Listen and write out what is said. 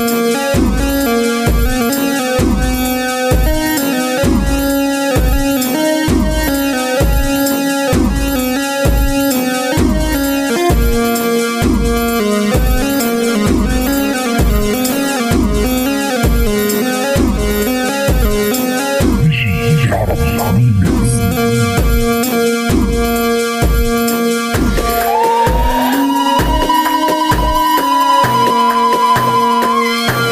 (no speech)